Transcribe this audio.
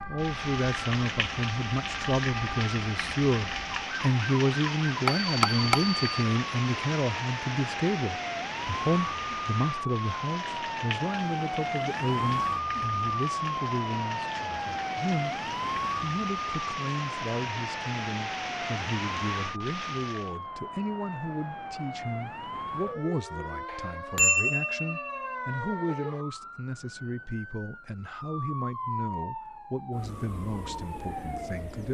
All through that summer, Papa had much trouble because of his steward, and he was even glad when winter came and the cattle had to be stable. At home, the master of the house was lying on the top of the oven, and he listened to the winds chanting hymn, and had it proclaimed throughout his kingdom that he would give a great reward to anyone who would teach him what was the right time for every action, and who were the most necessary people, and how he might know what was the most important thing to do.